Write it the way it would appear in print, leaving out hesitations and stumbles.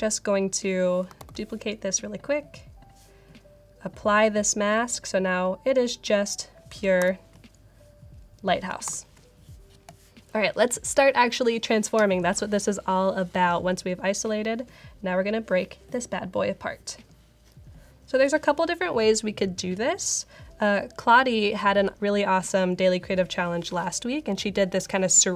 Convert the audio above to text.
Just going to duplicate this really quick, apply this mask, so now it is just pure lighthouse. All right, let's start actually transforming. That's what this is all about. Once we've isolated, now we're gonna break this bad boy apart. So there's a couple different ways we could do this. Claudie had a really awesome daily creative challenge last week, and she did this kind of